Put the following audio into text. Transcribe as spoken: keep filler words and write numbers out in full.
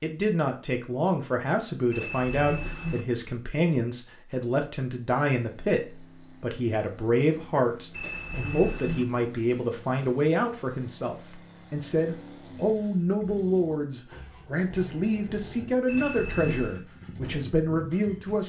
It did not take long for Hassebu to find out that his companions had left him to die in the pit, but he had a brave heart, and hoped that he might be able to find a way out for himself, and said, "O noble lords, grant us leave to seek out another treasure, which has been revealed to us